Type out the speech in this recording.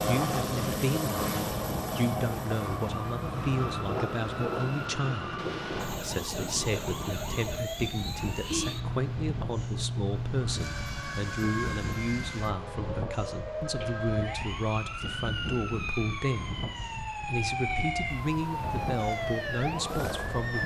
You have never been like it. You don't know what a mother feels like about her only child, Cecily said with the tempered dignity that sat quaintly upon her small person, and drew an amused laugh from her cousin. The curtains of the room to the right of the front door were pulled down, and his repeated ringing of the bell brought no response from within.